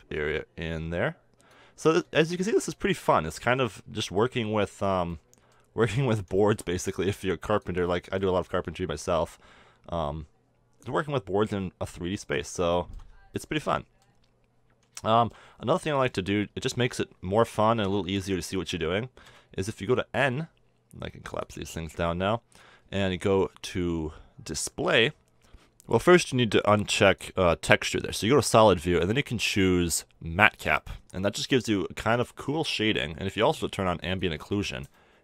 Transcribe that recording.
area in there. So as you can see, this is pretty fun. It's kind of just working with boards, basically. If you're a carpenter, like I do a lot of carpentry myself, working with boards in a 3D space. So it's pretty fun. Another thing I like to do, it just makes it more fun and a little easier to see what you're doing, is if you go to N, I can collapse these things down now, and you go to display. Well, first you need to uncheck texture there. So you go to solid view, and then you can choose matte cap, and that just gives you kind of cool shading. And if you also turn on ambient occlusion,